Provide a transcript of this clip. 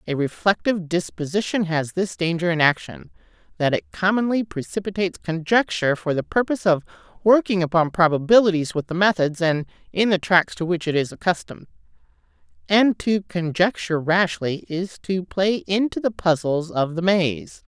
A reflective disposition has this danger in action, that it commonly precipitates conjecture for the purpose of working upon probabilities with the methods and in the tracks to which it is accustomed. And to conjecture rashly is to play into the puzzles of the maze.